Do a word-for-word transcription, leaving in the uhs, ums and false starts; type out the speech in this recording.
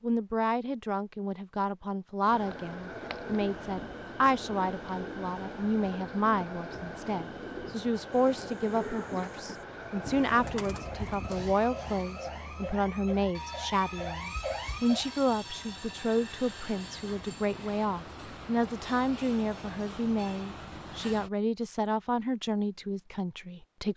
When the bride had drunk and would have got upon Falada again, the maid said, "I shall ride upon Falada, and you may have my horse instead." So she was forced to give up her horse, and soon afterwards to take off her royal clothes and put on her maid's shabby ones. When she grew up she was betrothed to a prince who lived a great way off, and as the time drew near for her to be married, she got ready to set off on her journey to his country.